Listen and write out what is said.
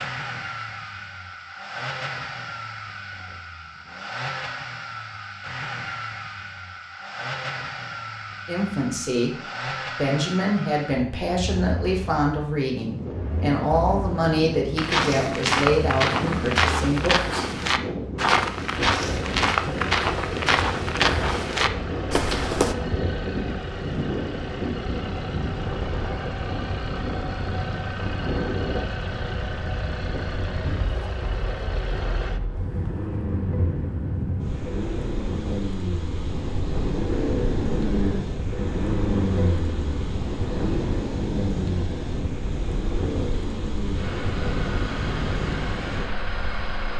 Infancy, Benjamin had been passionately fond of reading, and all the money that he could get was laid out in purchasing books.